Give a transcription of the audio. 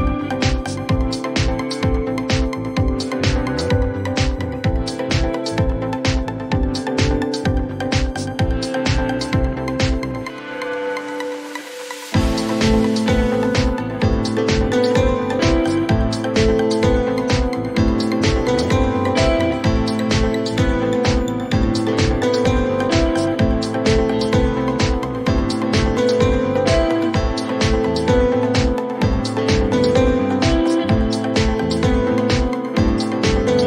(no speech)